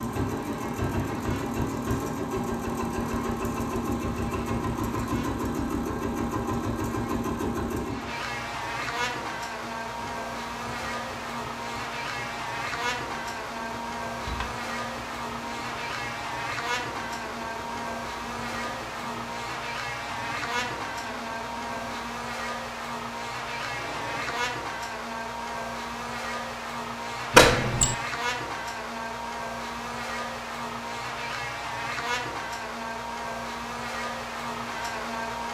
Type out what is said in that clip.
(no speech)